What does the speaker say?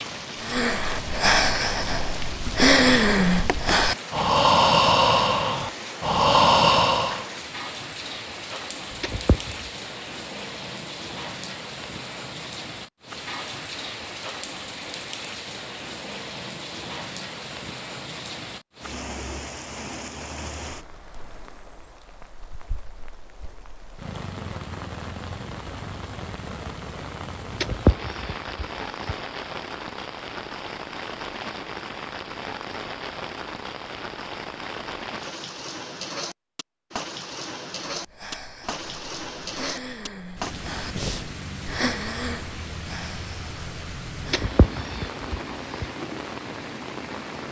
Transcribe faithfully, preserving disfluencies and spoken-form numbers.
(no speech)